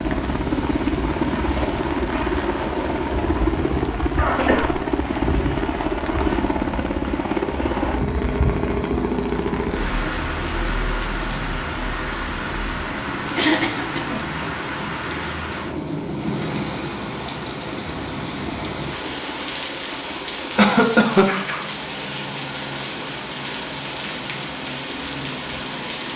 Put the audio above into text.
(no speech)